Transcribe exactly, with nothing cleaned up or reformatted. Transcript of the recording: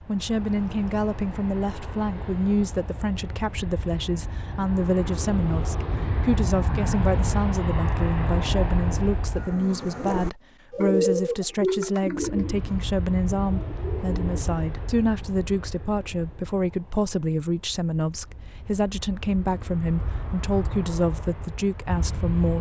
When Sherbinin came galloping from the left flank with news that the French had captured the flèches and the village of Semënovsk, Kutúzov, guessing by the sounds of the battle and by Sherbinin's looks that the news was bad, rose as if to stretch his legs and taking Sherbinin's arm led him aside. Soon after the Duke's departure, before he could possibly have reached Semënovsk, his adjutant came back from him and told Kutúzov that the Duke asked for more